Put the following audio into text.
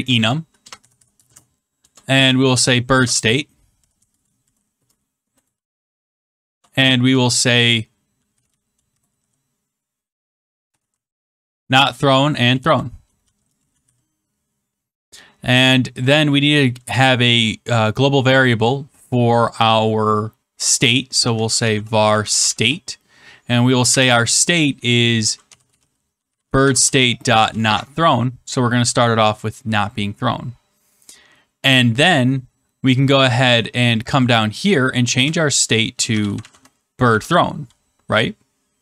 enum, and we will say birth state, and we will say not thrown and thrown. And then we need to have a global variable for our state. So we'll say var state, and we will say our state is bird state dot not thrown. So we're going to start it off with not being thrown. And then we can go ahead and come down here and change our state to bird thrown, right?